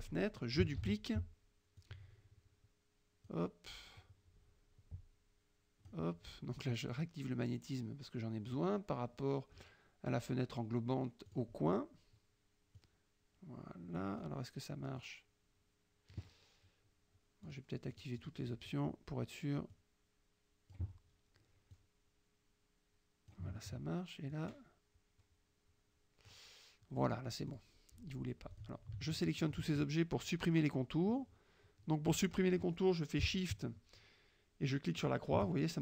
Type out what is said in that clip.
fenêtre, je duplique. Hop. Hop. Donc là, je réactive le magnétisme parce que j'en ai besoin par rapport à la fenêtre englobante au coin. Voilà. Alors, est-ce que ça marche? Je vais peut-être activer toutes les options pour être sûr. Voilà, ça marche. Et là, voilà, là c'est bon. Il ne voulait pas. Alors, je sélectionne tous ces objets pour supprimer les contours. Donc, pour supprimer les contours, je fais Shift et je clique sur la croix. Vous voyez, ça